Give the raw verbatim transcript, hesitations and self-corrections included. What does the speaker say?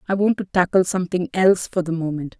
I want to tackle something else for the moment.